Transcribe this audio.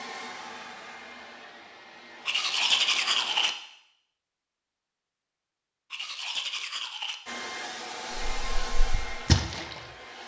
(no speech)